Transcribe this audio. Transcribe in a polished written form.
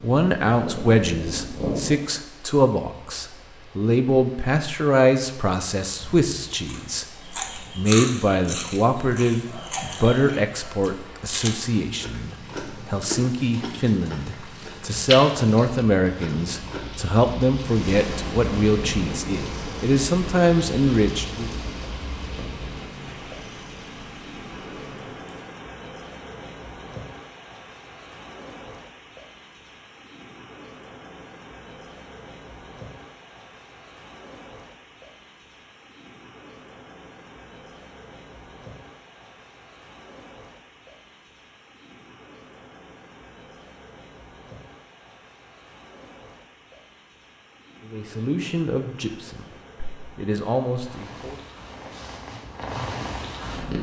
1-ounce wedges, 6 to a box, labeled pasteurized processed Swiss cheese, made by the Cooperative Butter Export Association, Helsinki, Finland, to sell to North Americans to help them forget what real cheese is. It is sometimes enriched with a solution of gypsum. It is almost a